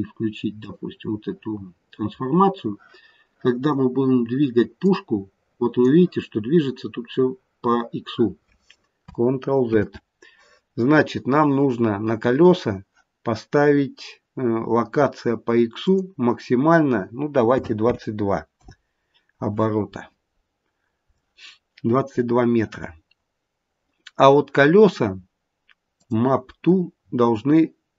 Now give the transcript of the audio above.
включить, допустим, вот эту трансформацию, когда мы будем двигать пушку, вот вы видите, что движется тут все по X. Ctrl-Z. Значит, нам нужно на колеса поставить локация по X максимально, ну давайте 22 оборота. 22 метра. А вот колеса Map2 должны